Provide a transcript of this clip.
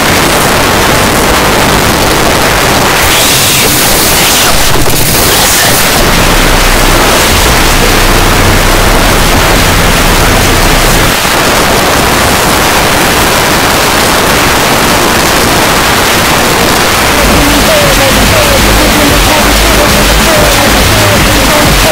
(no speech)